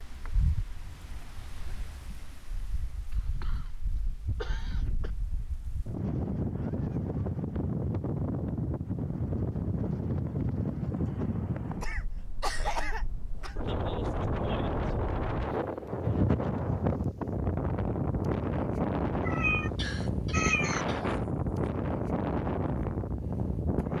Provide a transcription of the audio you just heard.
(no speech)